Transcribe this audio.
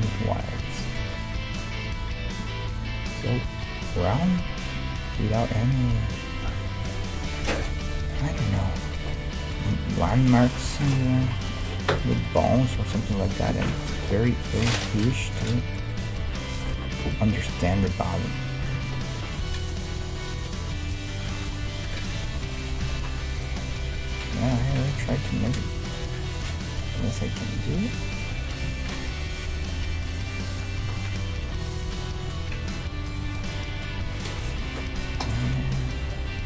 wilds. So, round without any, I don't know, landmarks with bones or something like that, and it's very, very huge to understand about it. Yeah, I really try to make it the best I can do.